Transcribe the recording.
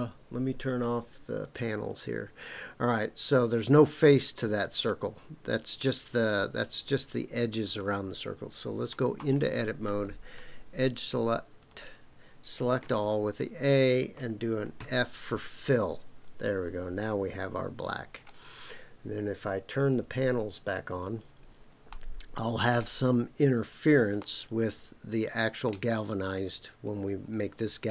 Let me turn off the panels here. All right, so there's no face to that circle. That's just the edges around the circle. So let's go into edit mode, edge select all with the A, and do an F for fill. There we go. Now we have our black. And then if I turn the panels back on, I'll have some interference with the actual galvanized when we make this